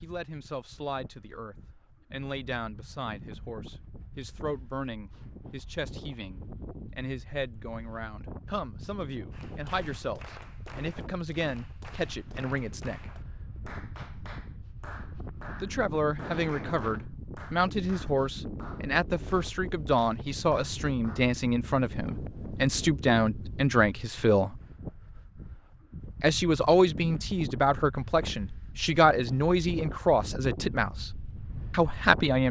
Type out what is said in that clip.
He let himself slide to the earth and lay down beside his horse, his throat burning, his chest heaving, and his head going round. "Come, some of you, and hide yourselves, and if it comes again, catch it and wring its neck." The traveler, having recovered, mounted his horse, and at the first streak of dawn he saw a stream dancing in front of him, and stooped down and drank his fill. As she was always being teased about her complexion, she got as noisy and cross as a titmouse. "How happy I am